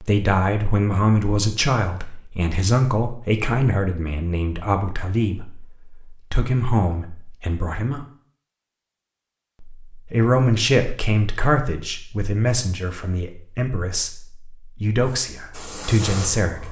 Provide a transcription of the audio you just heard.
They died when Muhammad was a child, and his uncle, a kind-hearted man named Abu Talib, took him home and brought him up. A Roman ship came to Carthage with a messenger from the Empress Eudoxia to Genseric,